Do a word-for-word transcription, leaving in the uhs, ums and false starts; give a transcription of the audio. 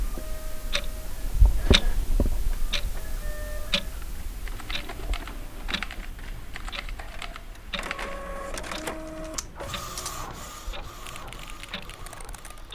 (no speech)